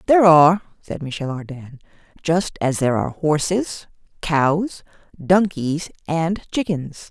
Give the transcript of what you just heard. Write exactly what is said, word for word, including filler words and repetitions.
"There are," said Michel Ardan, "just as there are horses, cows, donkeys, and chickens."